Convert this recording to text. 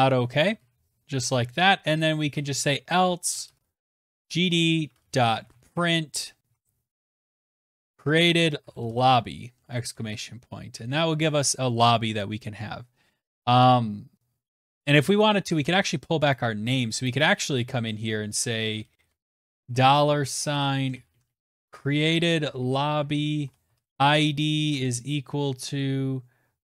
Okay, just like that. And then we can just say else gd.print created lobby ! And that will give us a lobby that we can have. And if we wanted to, we could actually pull back our name. So we could actually come in here and say $ created lobby ID is equal to